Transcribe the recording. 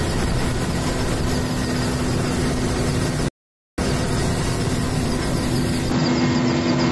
(no speech)